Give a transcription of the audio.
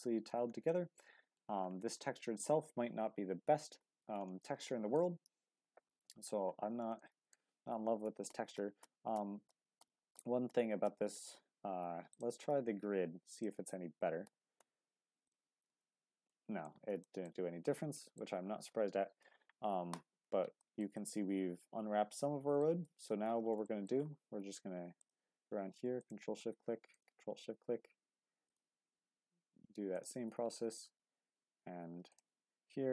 nicely tiled together. This texture itself might not be the best texture in the world, so I'm not in love with this texture. One thing about this, let's try the grid, see if it's any better. No, it didn't do any difference, which I'm not surprised at. But you can see we've unwrapped some of our wood. So now what we're going to do, we're just going to go around here, Control-Shift-Click, Control-Shift-Click, do that same process, and here